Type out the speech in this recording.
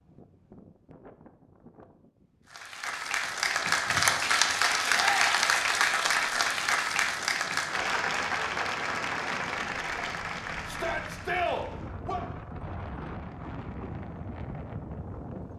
Stand still! What?